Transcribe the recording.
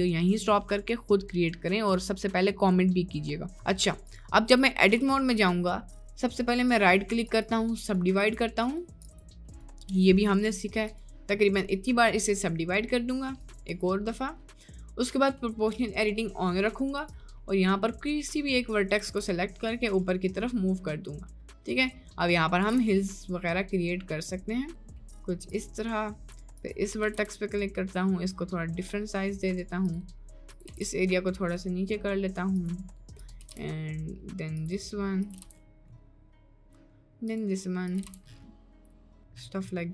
तो यहीं स्टॉप करके खुद क्रिएट करें और सबसे पहले कमेंट भी कीजिएगा। अच्छा, अब जब मैं एडिट मोड में जाऊंगा, सबसे पहले मैं राइट क्लिक करता हूँ, सब डिवाइड करता हूँ। ये भी हमने सीखा है। तकरीबन इतनी बार इसे सब डिवाइड कर दूंगा एक और दफ़ा। उसके बाद प्रोपोर्शनल एडिटिंग ऑन रखूँगा और यहाँ पर किसी भी एक वर्टेक्स को सेलेक्ट करके ऊपर की तरफ मूव कर दूँगा। ठीक है, अब यहाँ पर हम हिल्स वगैरह क्रिएट कर सकते हैं कुछ इस तरह। फिर इस वर्टेक्स पे क्लिक करता हूँ, इसको थोड़ा डिफरेंट साइज़ दे देता हूँ, इस एरिया को थोड़ा सा नीचे कर लेता हूँ, and then this one, stuff like